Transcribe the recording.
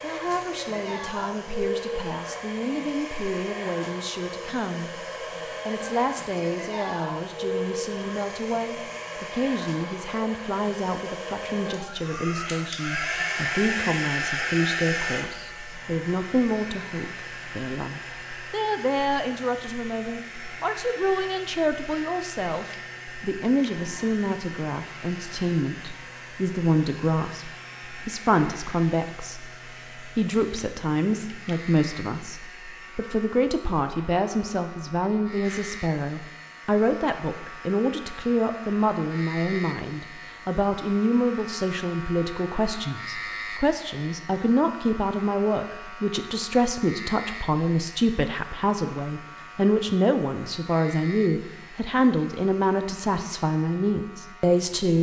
However slowly time appears to pass, the end of any period of waiting is sure to come, and its last days or hours during seem to melt away. Occasionally his hand flies out with a flattering gesture of illustration. The three comrades have finished their course. They have nothing more to hope for their life. There, interrupted her mother. Aren't you growing uncharitable yourself? The image of a cinematograph entertainment is the one to grasp. His front is convex. He droops at times, like most of us, but for the greater part he bears himself as valiantly as a sparrow. I wrote that book in order to clear up the muddle in my own mind about innumerable social and political questions I could not keep out of my work, which it distressed me to touch upon in a stupid, haphazard way, and which no one, so far as I knew, had handled in a manner to satisfy my needs. Days, too,